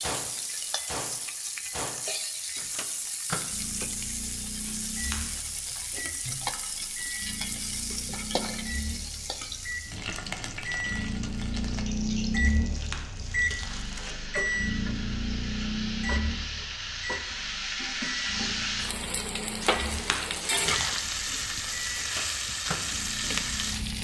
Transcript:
(no speech)